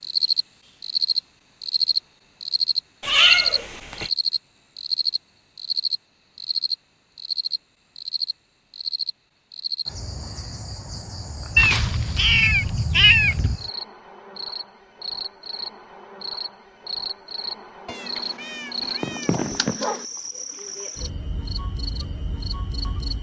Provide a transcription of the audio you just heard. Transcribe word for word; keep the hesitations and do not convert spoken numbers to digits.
(no speech)